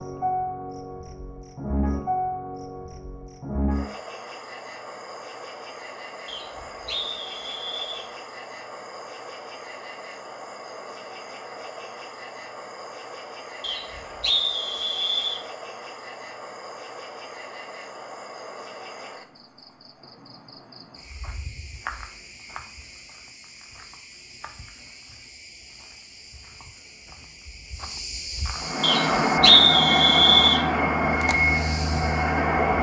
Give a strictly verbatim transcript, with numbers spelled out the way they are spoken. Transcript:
(no speech)